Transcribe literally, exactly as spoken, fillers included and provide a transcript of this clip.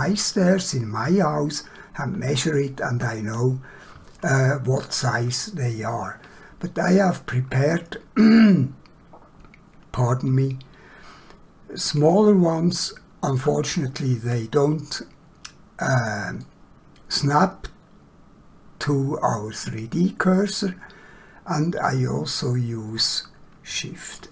My stairs in my house and measure it, and I know uh, what size they are. But I have prepared, pardon me, smaller ones. Unfortunately, they don't uh, snap to our three D cursor, and I also use Shift